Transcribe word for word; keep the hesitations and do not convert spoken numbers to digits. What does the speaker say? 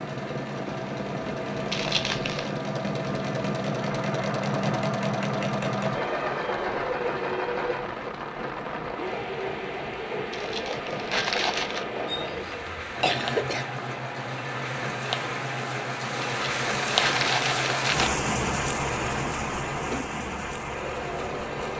(no speech)